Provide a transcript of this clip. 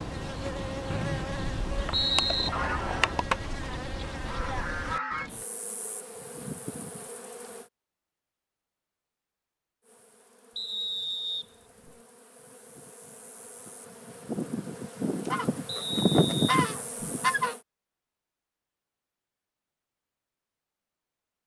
(no speech)